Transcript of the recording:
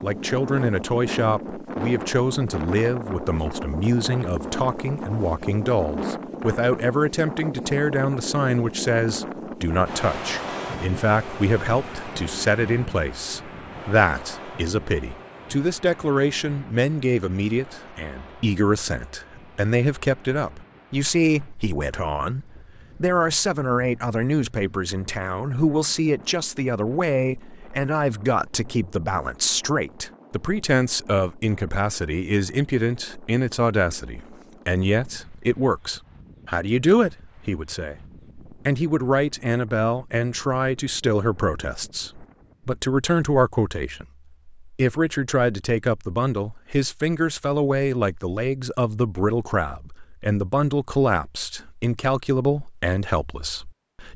Like children in a toy shop, we have chosen to live with the most amusing of talking and walking dolls, without ever attempting to tear down the sign which says, "Do not touch." In fact, we have helped to set it in place. That is a pity. To this declaration, men gave immediate and eager assent, and they have kept it up. "You see," he went on, "there are 7 or 8 other newspapers in town who will see it just the other way, and I've got to keep the balance straight." The pretense of incapacity is impudent in its audacity, and yet it works. "How do you do it?" he would say. And he would write Annabel and try to still her protests. But to return to our quotation. If Richard tried to take up the bundle, his fingers fell away like the legs of the brittle crab, and the bundle collapsed, incalculable and helpless.